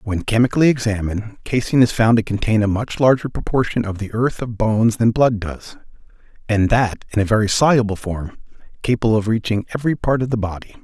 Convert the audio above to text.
When chemically examined, casein is found to contain a much larger proportion of the earth of bones than blood does, and that in a very soluble form, capable of reaching every part of the body.